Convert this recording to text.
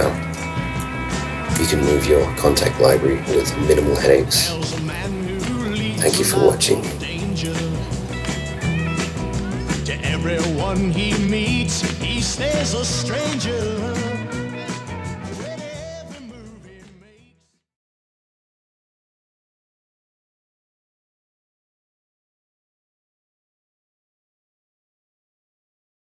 You can move your contact library with minimal headaches. Thank you for watching. To everyone he meets, he stays a stranger.